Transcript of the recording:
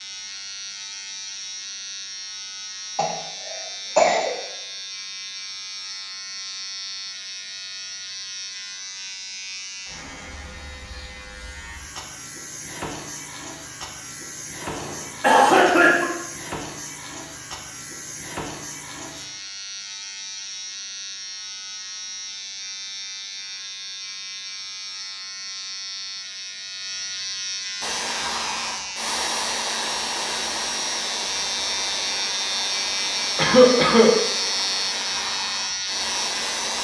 (no speech)